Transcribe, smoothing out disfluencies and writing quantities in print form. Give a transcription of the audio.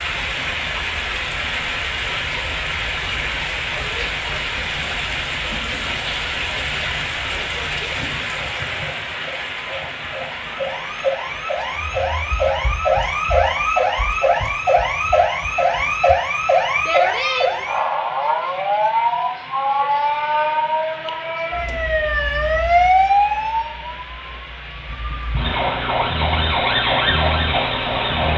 There it is!